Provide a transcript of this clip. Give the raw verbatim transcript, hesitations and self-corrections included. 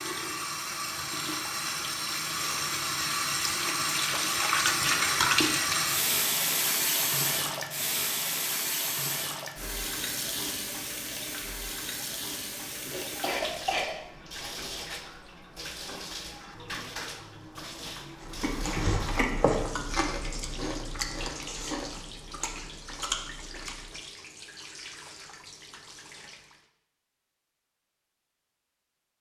(no speech)